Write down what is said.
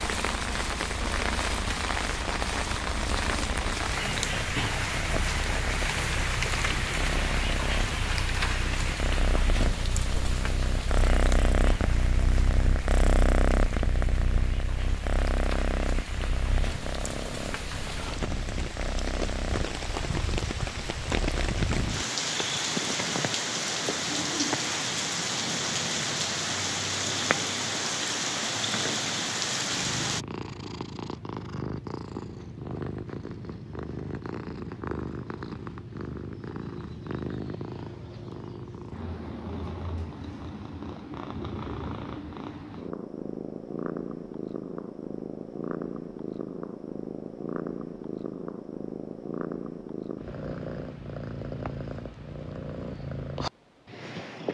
(no speech)